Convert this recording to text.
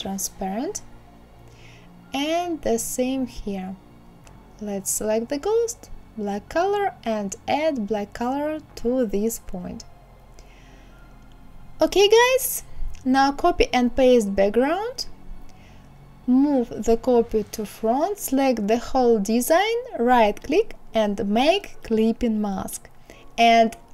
transparent, and the same here. Let's select the ghost, black color, and add black color to this point. Okay guys, now copy and paste background, move the copy to front, select the whole design, right click and make clipping mask. And